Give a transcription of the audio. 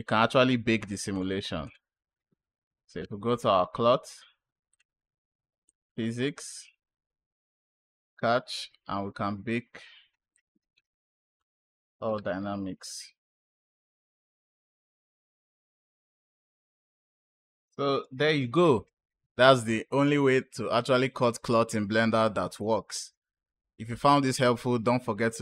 you can actually bake the simulation. So if we go to our cloth, physics, catch, and we can bake all dynamics. So there you go. That's the only way to actually cut cloth in Blender that works. If you found this helpful, don't forget to